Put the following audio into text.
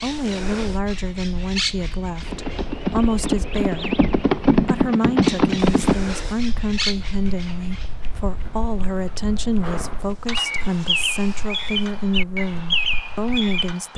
only a little larger than the one she had left, almost as bare, but her mind took in these things uncomprehendingly, for all her attention was focused on the central figure in the room, rolling against